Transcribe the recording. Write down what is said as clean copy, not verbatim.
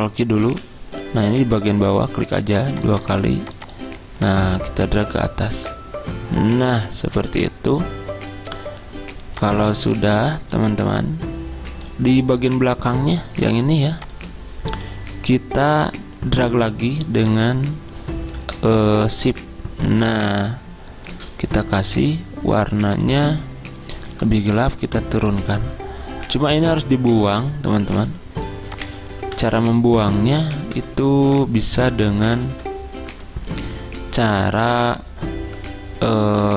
key dulu. Nah, ini di bagian bawah klik aja 2 kali. Nah, kita drag ke atas. Nah, seperti itu. Kalau sudah, teman-teman, di bagian belakangnya yang ini ya, kita drag lagi dengan shift. Nah, kita kasih warnanya lebih gelap, kita turunkan. Cuma ini harus dibuang, teman-teman. Cara membuangnya itu bisa dengan cara